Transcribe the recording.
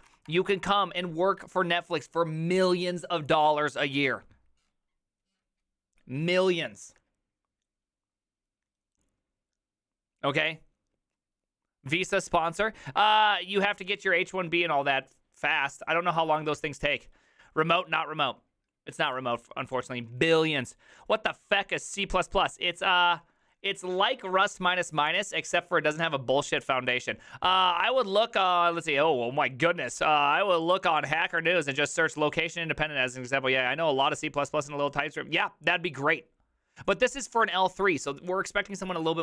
you can come and work for Netflix for millions of dollars a year. Millions. Okay? Visa sponsor. You have to get your H-1B and all that fast. I don't know how long those things take. Remote, not remote. It's not remote, unfortunately. Billions. What the feck is C++? It's like Rust --, except for it doesn't have a bullshit foundation. I would look, let's see, oh my goodness. I would look on Hacker News and just search location independent as an example. Yeah, I know a lot of C++ and a little TypeScript. Yeah, that'd be great. But this is for an L3, so we're expecting someone a little bit